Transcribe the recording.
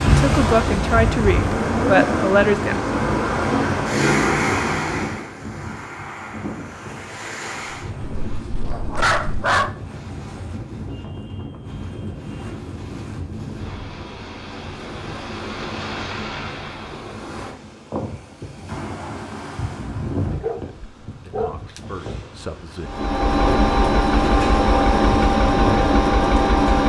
I took a book and tried to read, but the letter's gone. Oxford supposition.